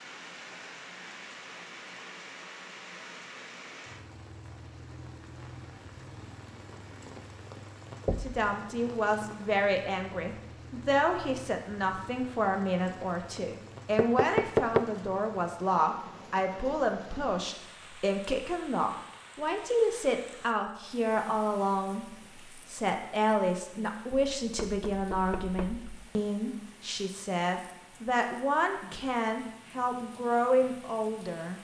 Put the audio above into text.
Dumpty was very angry, though he said nothing for a minute or two. And when I found the door was locked, I pulled and pushed and kicked and knocked. "Why do you sit out here all alone?" said Alice, not wishing to begin an argument. "She said that one can't help growing older."